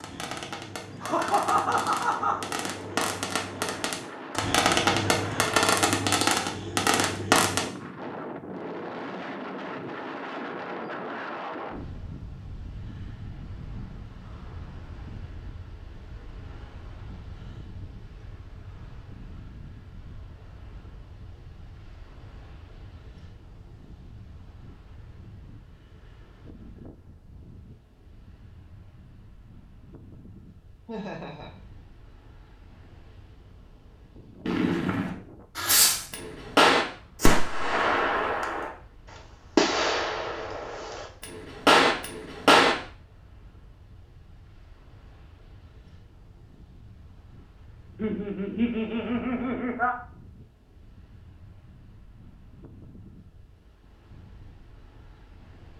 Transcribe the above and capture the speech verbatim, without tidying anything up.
(no speech)